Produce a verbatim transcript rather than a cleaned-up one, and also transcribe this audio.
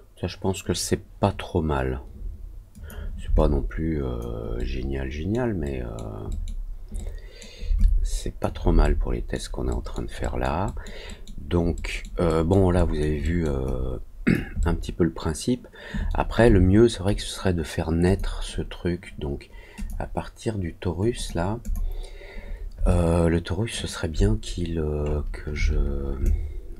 Ça, je pense que c'est pas trop mal. C'est pas non plus euh, génial, génial, mais euh, c'est pas trop mal pour les tests qu'on est en train de faire là. Donc, euh, bon, là, vous avez vu euh, un petit peu le principe. Après, le mieux, c'est vrai que ce serait de faire naître ce truc. Donc, à partir du torus, là, euh, le torus, ce serait bien qu'il euh, que je...